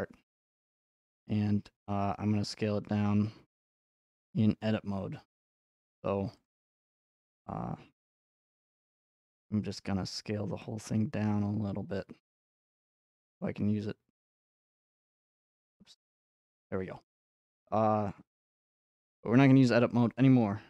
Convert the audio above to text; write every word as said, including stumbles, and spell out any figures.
And uh, I'm going to scale it down in edit mode. So uh, I'm just going to scale the whole thing down a little bit so I can use it. Oops. There we go. Uh, but we're not going to use edit mode anymore.